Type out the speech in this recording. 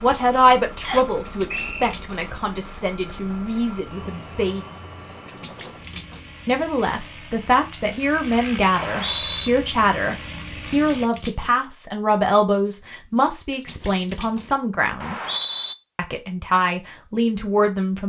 What had I but trouble to expect when I condescended to reason with a baby? Nevertheless, the fact that here men gather, here chatter, here love to pass and rub elbows, must be explained upon some grounds. Jacket and tie lean toward them from